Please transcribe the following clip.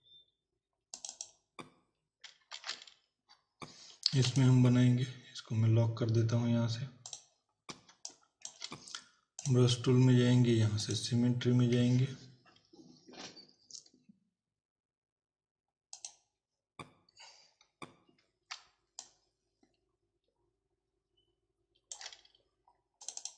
इसमें हम बनाएंगे। इसको मैं लॉक कर देता हूँ यहाँ से। ब्रश टूल में जाएंगे, यहाँ से सिमेट्री में जाएंगे,